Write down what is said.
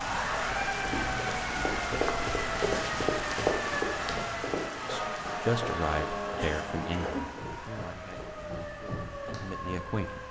Just arrived there for you. Intimately acquainted